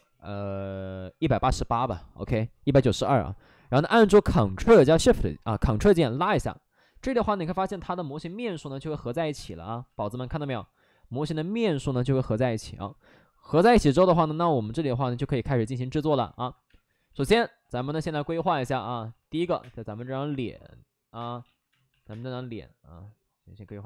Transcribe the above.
188吧 ，OK， 192啊。然后呢，按住 Ctrl 加 Shift 啊 ，Ctrl 键拉一下，这里的话你可以发现它的模型面数呢就会合在一起了啊，宝子们看到没有？模型的面数呢就会合在一起啊，合在一起之后的话呢，那我们这里的话呢就可以开始进行制作了啊。首先，咱们呢先来规划一下啊，第一个在咱们这张脸啊，先规划。